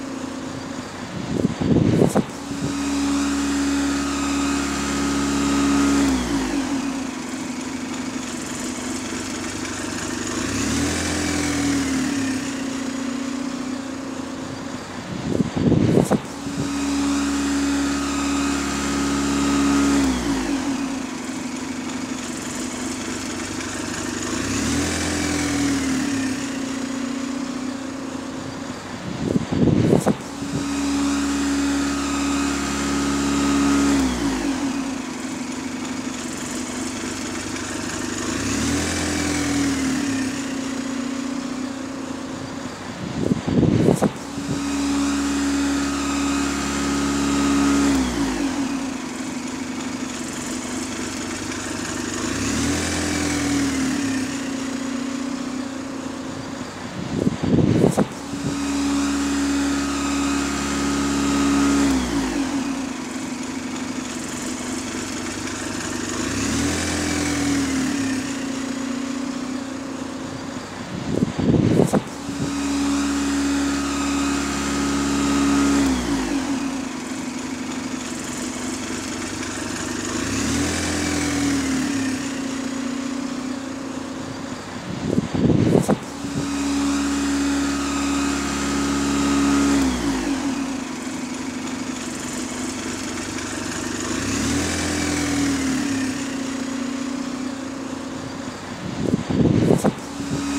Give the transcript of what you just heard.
(no speech)